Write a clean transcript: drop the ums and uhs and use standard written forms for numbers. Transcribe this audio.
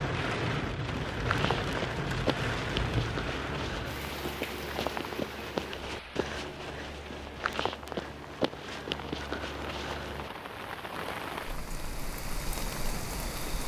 (no speech)